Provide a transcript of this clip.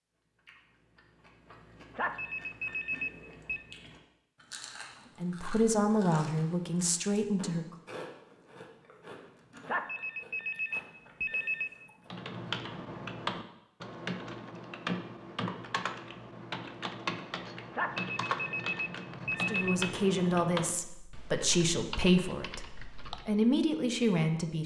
And put his arm around her, looking straight into her. Who has occasioned all this, but she shall pay for it. And immediately she ran to beat